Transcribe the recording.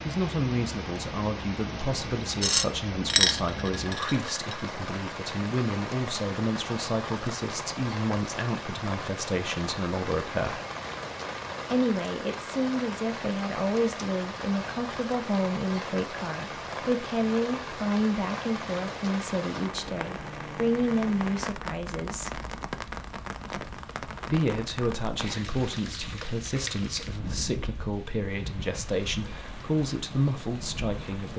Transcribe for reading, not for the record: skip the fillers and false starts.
It is not unreasonable to argue that the possibility of such a menstrual cycle is increased if we can believe that in women also the menstrual cycle persists even once outward manifestations no longer occur. Anyway, it seemed as if they had always lived in a comfortable home in a freight car, with Henry flying back and forth from the city each day, bringing them new surprises. Beard, who attaches importance to the persistence of the cyclical period in gestation, calls it the muffled striking of the